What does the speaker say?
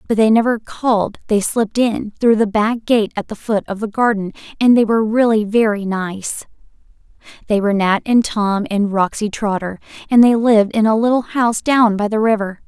But they never called. They slipped in through the back gate at the foot of the garden, and they were really very nice. They were Nat and Tom and Roxy Trotter, and they lived in a little house down by the river.